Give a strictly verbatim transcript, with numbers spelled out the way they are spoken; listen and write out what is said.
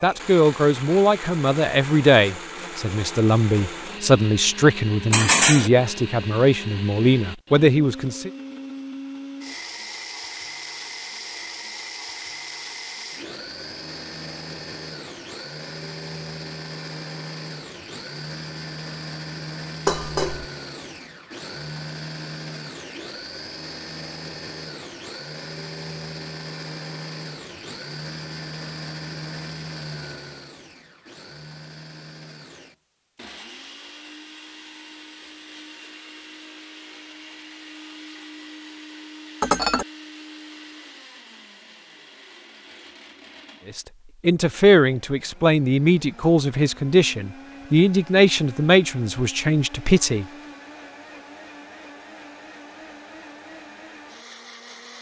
"That girl grows more like her mother every day," said Mister Lumbey, suddenly stricken with an enthusiastic admiration of Morlina. Whether he was considered... Interfering to explain the immediate cause of his condition, the indignation of the matrons was changed to pity.